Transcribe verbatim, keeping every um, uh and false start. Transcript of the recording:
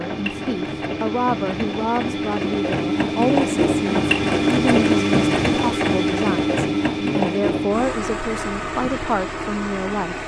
Thief, a robber who robs Rodrigo and always succeeds even in his most impossible designs, and therefore is a person quite apart from real life.